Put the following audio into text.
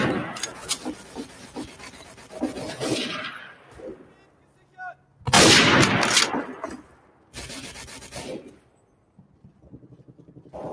(no speech)